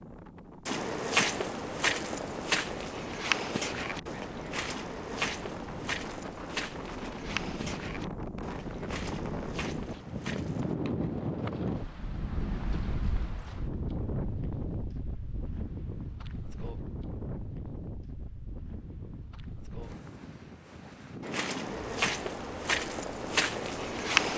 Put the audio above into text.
Let's go. Let's go.